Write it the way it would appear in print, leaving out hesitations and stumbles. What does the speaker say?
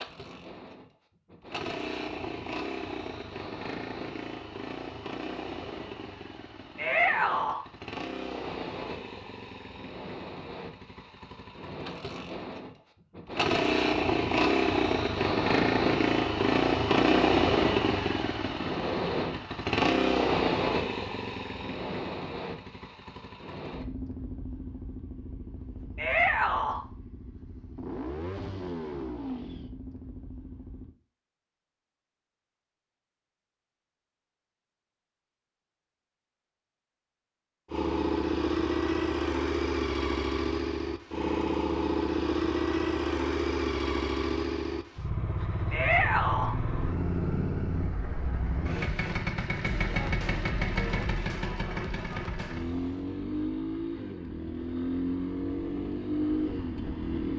(no speech)